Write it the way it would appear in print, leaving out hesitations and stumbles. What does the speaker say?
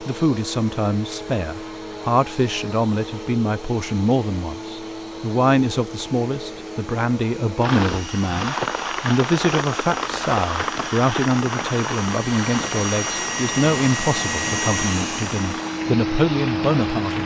The food is sometimes spare. Hard fish and omelette have been my portion more than once. The wine is of the smallest, the brandy abominable to man, and the visit of a fat sow, grouting under the table and rubbing against your legs, is no impossible accompaniment to dinner. The Napoleon Bonaparte